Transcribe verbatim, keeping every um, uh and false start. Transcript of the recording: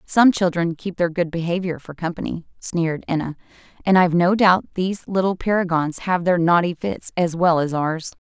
Some children keep their good behavior for company, sneered Enna, and I've no doubt these little paragons have their naughty fits as well as ours.